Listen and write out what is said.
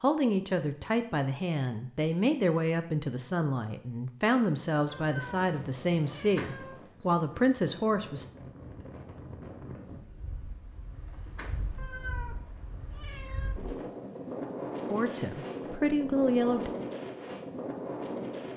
Holding each other tight by the hand, they made their way up into the sunlight, and found themselves by the side of the same sea, while the prince's horse was towards him. Pretty little yellow